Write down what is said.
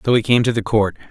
Though he came to the court,